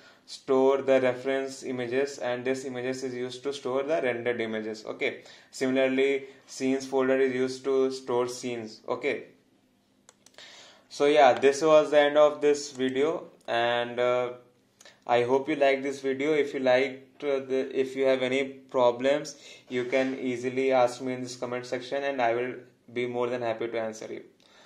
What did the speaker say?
store the reference images, and this images is used to store the rendered images. Okay, similarly scenes folder is used to store scenes. Okay, so yeah, this was the end of this video, and I hope you liked this video. If you liked if you have any problems, you can easily ask me in this comment section, and I will be more than happy to answer you.